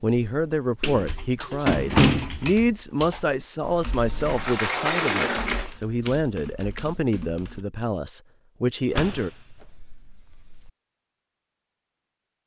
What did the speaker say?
When he heard their report, he cried, "Needs must I solace myself with a sight of it." So he landed and accompanied them to the palace, which he entered.